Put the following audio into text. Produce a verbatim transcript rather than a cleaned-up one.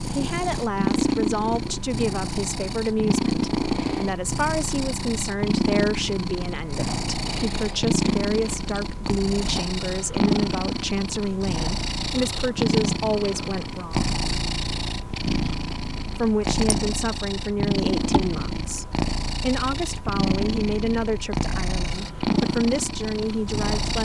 He had at last resolved to give up his favorite amusement, and that as far as he was concerned there should be an end of it. He purchased various dark, gloomy chambers in and about Chancery Lane, and his purchases always went wrong, from which he had been suffering for nearly eighteen months. In August following, he made another trip to Ireland, but from this journey he derived